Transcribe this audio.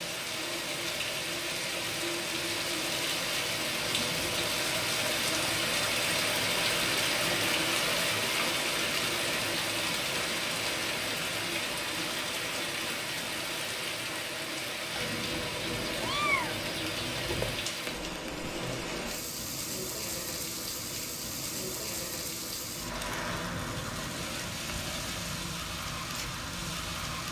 (no speech)